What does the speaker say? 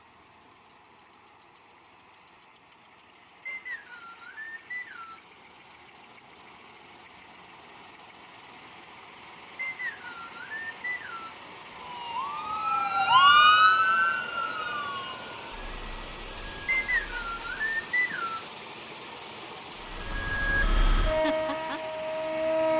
(no speech)